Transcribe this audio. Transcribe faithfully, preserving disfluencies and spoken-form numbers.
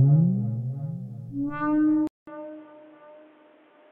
(no speech)